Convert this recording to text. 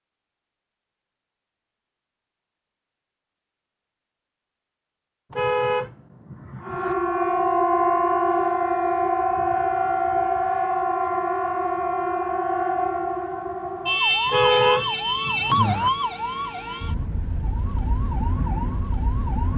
(no speech)